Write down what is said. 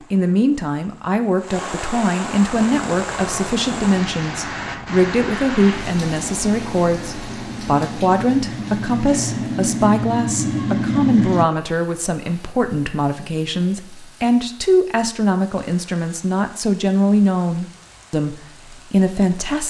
In the meantime, I worked up the twine into a network of sufficient dimensions, rigged it with a hoop and the necessary cords, bought a quadrant, a compass, a spyglass, a common barometer with some important modifications, and 2 astronomical instruments not so generally known. In a fantastic